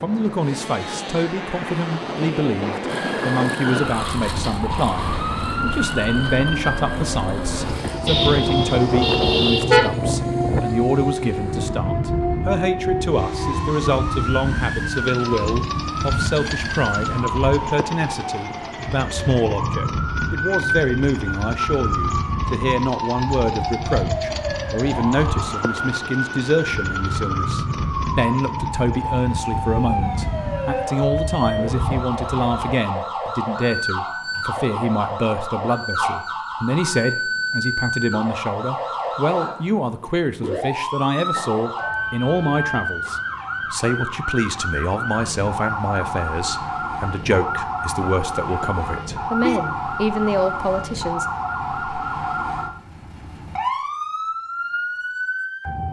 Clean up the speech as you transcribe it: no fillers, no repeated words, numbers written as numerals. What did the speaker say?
From the look on his face, Toby confidently believed the monkey was about to make some reply. And just then, Ben shut up the sides, separating Toby and Mr. Stubbs, and the order was given to start. Her hatred to us is the result of long habits of ill will, of selfish pride and of low pertinacity about small objects. It was very moving, I assure you, to hear not one word of reproach, or even notice of Miss Miskin's desertion in this illness. Ben looked at Toby earnestly for a moment, acting all the time as if he wanted to laugh again, but didn't dare to, for fear he might burst a blood vessel. And then he said, as he patted him on the shoulder, "Well, you are the queerest little fish that I ever saw in all my travels. Say what you please to me of myself and my affairs, and a joke is the worst that will come of it." The men, even the old politicians,